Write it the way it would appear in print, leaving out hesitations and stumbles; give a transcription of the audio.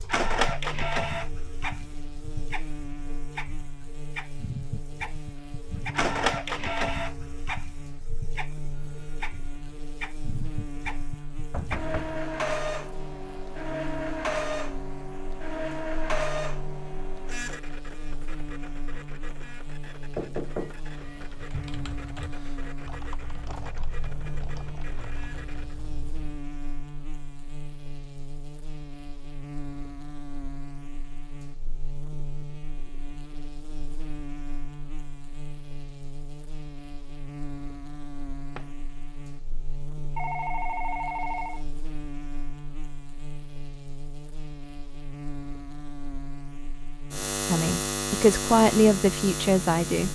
Think as quietly of the future as I do.